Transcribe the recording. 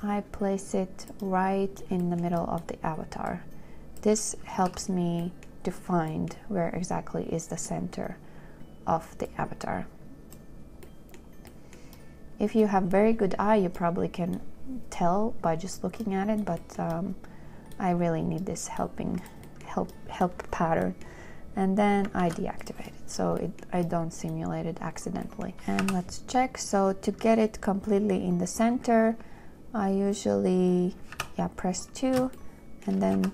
I place it right in the middle of the avatar. This helps me to find where exactly is the center of the avatar. If you have very good eye, you probably can tell by just looking at it, but I really need this help pattern. And then I deactivate it, so I don't simulate it accidentally. And let's check. So to get it completely in the center, I usually press 2 and then